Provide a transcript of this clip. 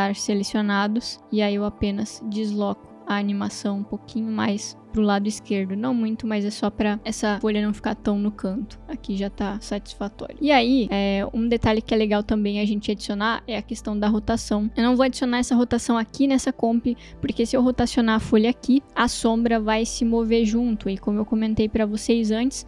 selecionados, e aí eu apenas desloco a animação um pouquinho mais pro lado esquerdo, não muito, mas é só pra essa folha não ficar tão no canto. Aqui já tá satisfatório. E aí, um detalhe que é legal também a gente adicionar é a questão da rotação. Eu não vou adicionar essa rotação aqui nessa comp, porque se eu rotacionar a folha aqui, a sombra vai se mover junto. E como eu comentei pra vocês antes,